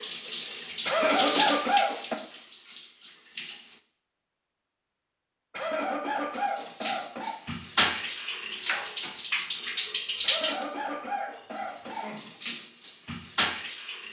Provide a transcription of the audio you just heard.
(no speech)